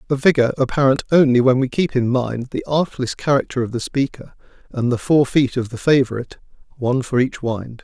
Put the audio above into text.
a vigour apparent only when we keep in mind the artless character of the speaker, and the 4 feet of the favourite, 1 for each wind.